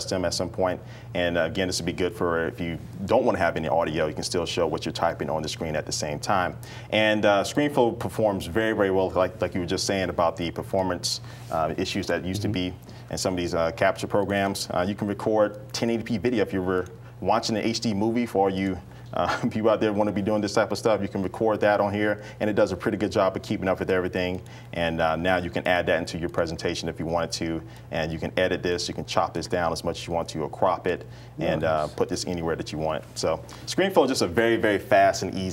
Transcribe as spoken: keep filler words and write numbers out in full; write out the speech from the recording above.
them at some point. And uh, again, this would be good for if you don't want to have any audio, you can still show what you're typing on the screen at the same time. And uh, ScreenFlow performs very, very well, like, like you were just saying about the performance uh, issues that used mm-hmm. to be in some of these uh, capture programs. Uh, you can record ten eighty p video if you were watching an H D movie. For you uh, people out there who want to be doing this type of stuff, you can record that on here, and it does a pretty good job of keeping up with everything. And uh, now you can add that into your presentation if you wanted to, and you can edit this, you can chop this down as much as you want to, or crop it, nice. and uh, put this anywhere that you want. So ScreenFlow is just a very, very fast and easy